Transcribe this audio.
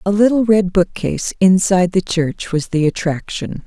A little red bookcase inside the church was the attraction.